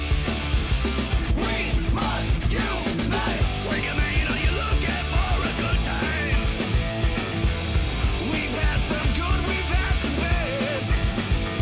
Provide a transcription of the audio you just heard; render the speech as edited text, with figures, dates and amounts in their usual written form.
(no speech)